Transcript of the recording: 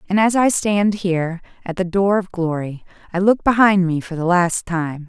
And as I stand here at the door of glory, I look behind me for the last time.